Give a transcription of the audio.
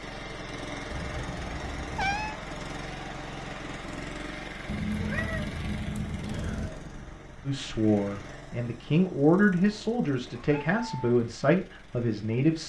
Who swore, and the king ordered his soldiers to take Hassebu in sight of his native